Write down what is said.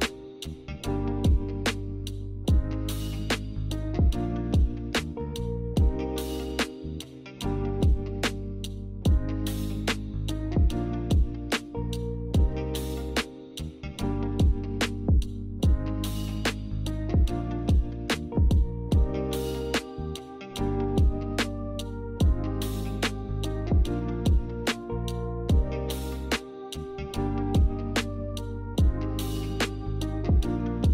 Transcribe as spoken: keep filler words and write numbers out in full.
(no speech)